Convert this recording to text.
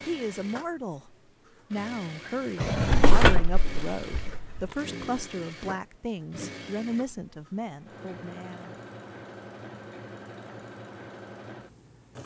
He is immortal! Now, hurry, powering up the road. The first cluster of black things, reminiscent of men. Old man.